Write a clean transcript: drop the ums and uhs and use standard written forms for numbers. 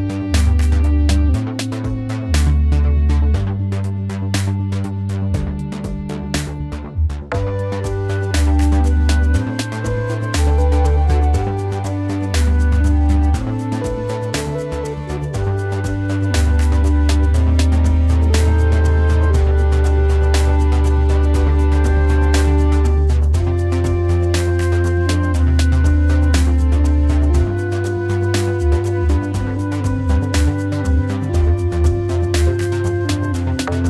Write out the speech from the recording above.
(no speech)